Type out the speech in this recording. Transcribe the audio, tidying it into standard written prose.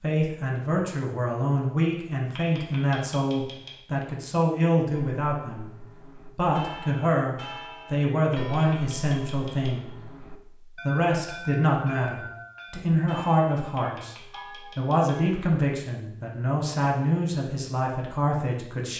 Faith and virtue were alone weak and faint in that soul that could so ill do without them; but, to her, they were the one essential thing. The rest did not matter. But in her heart of hearts there was a deep conviction that no sad news of his life at Carthage could